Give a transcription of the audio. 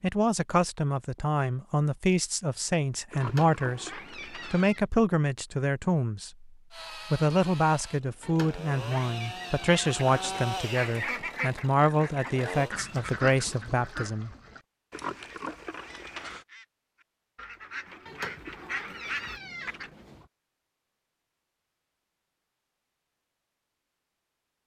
It was a custom of the time, on the feasts of saints and martyrs, to make a pilgrimage to their tombs, with a little basket of food and wine. Patricius watched them together, and marveled at the effects of the grace of baptism.